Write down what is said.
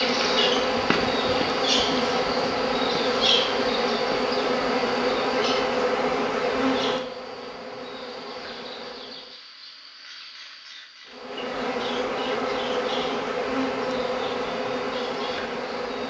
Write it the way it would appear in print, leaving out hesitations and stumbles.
(no speech)